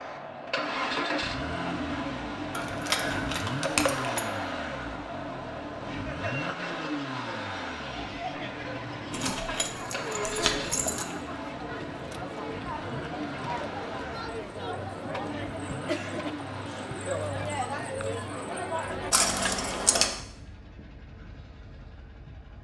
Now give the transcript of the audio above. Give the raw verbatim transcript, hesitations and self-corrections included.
(no speech)